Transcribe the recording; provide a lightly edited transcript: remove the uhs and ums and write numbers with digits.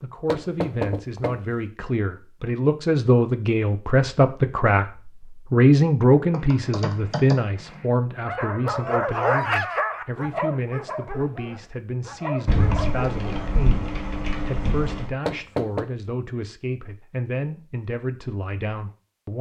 The course of events is not very clear, but it looks as though the gale pressed up the crack, raising broken pieces of the thin ice formed after recent open movement. Every few minutes the poor beast had been seized with a spasm of pain, had first dashed forward as though to escape it, and then endeavored to lie down.